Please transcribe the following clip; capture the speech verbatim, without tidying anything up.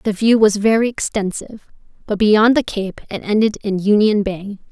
The view was very extensive, but beyond the cape it ended in Union Bay.